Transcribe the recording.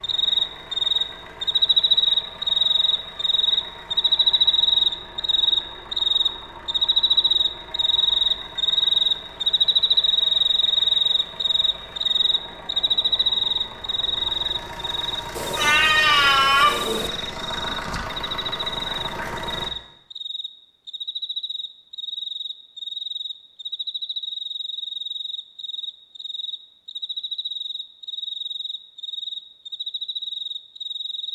(no speech)